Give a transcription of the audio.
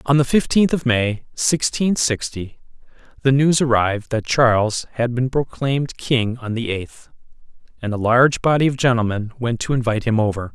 On the 15th of May, 1660, the news arrived that Charles had been proclaimed king on the 8th, and a large body of gentlemen went to invite him over.